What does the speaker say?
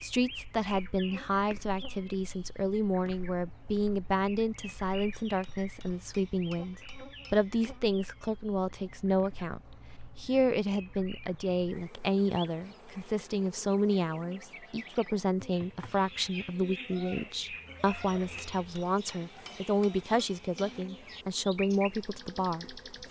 Streets that had been hives of activity since early morning were being abandoned to silence and darkness and the sweeping wind. But of these things Clerkenwell takes no account. Here it had been a day like any other, consisting of so many hours, each representing a fraction of the weekly wage. Enough why Mrs. Towles wants her, it's only because she's good-looking, and she'll bring more people to the bar.